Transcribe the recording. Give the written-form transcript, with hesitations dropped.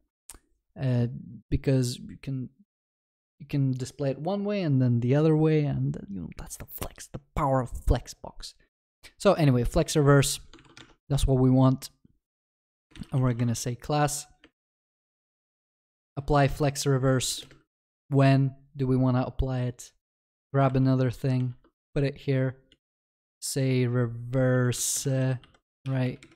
because you can display it one way and then the other way, and that's the flex, the power of Flexbox. So anyway, flex reverse, that's what we want. And we're gonna say class apply flex reverse. When do we want to apply it? Grab another thing, put it here, say reverse right